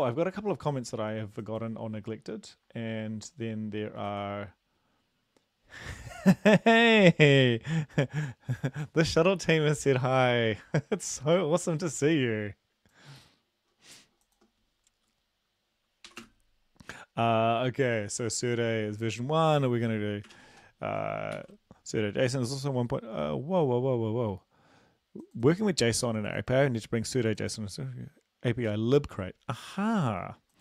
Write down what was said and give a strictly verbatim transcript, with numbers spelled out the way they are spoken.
I've got a couple of comments that I have forgotten or neglected, and then there are... Hey! The shuttle team has said hi. It's so awesome to see you. Uh, okay, so Serde is version one. Are we going to do... Uh, Serde JSON is also one point... Uh, whoa, whoa, whoa, whoa, whoa. Working with JSON and A P I, I need to bring Serde JSON A P I libcrate. Aha!